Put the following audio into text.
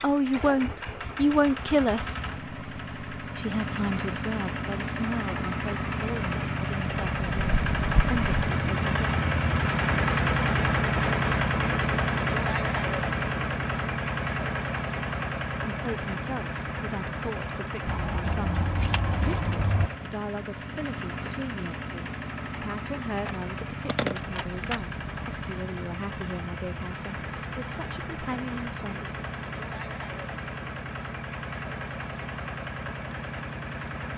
"Oh, you won't kill us?" She had time to observe that there were smiles on the faces of all the men within the circle of light Pembroke was taking death with. And save himself, without a thought for the victims inside. This brought on the dialogue of civilities between the other two. Catherine heard neither the particulars nor the result. "Ask you whether you are happy here, my dear Catherine, with such a companion and friend as